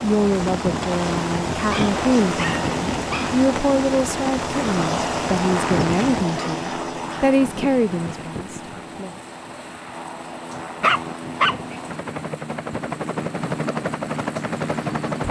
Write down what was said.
Yomi bucket for cat and cream time. You a poor little striped kitten that he's given everything to, that he's carried in his breast.